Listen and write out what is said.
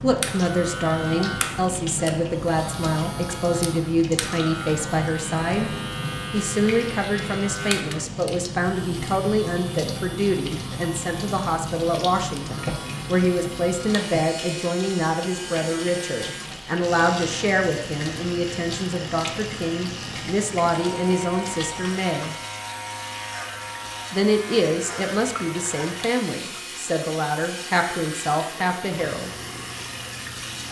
"Look, Mother's darling," Elsie said with a glad smile, exposing to view the tiny face by her side. He soon recovered from his faintness, but was found to be totally unfit for duty and sent to the hospital at Washington, where he was placed in a bed adjoining that of his brother Richard, and allowed to share with him in the attentions of Dr. King, Miss Lottie, and his own sister May. "Then it must be the same family," said the latter, half to himself, half to Harold.